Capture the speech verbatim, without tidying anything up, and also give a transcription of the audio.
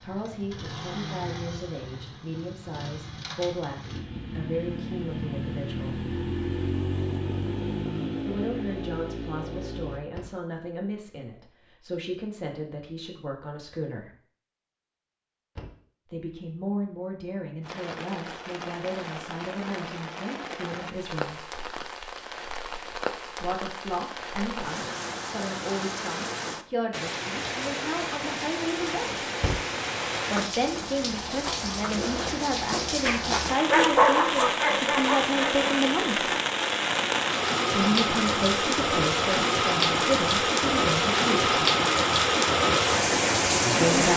Charles Heath was twenty-five years of age, medium-sized, coal-black, a very keen-looking individual. The widow heard John's plausible story and saw nothing amiss in it, so she consented that he should work on a schooner. They became more and more daring until at last they gathered on the side of a mountain quite clear of Israel. "What a flock and bunch," said an old trump. "Here the fleet is now on the highway to Venice." But then came the question whether he should have acted in precisely the same way if he had not taken the money. When he came close to the place where his friend was sitting, he began to speak. "Going back